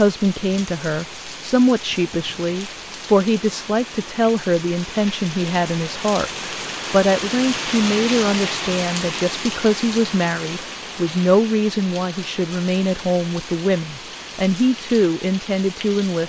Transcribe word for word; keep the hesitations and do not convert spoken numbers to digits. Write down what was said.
husband came to her, somewhat sheepishly, for he disliked to tell her the intention he had in his heart, but at length he made her understand that just because he was married was no reason why he should remain at home with the women, and he too intended to enlist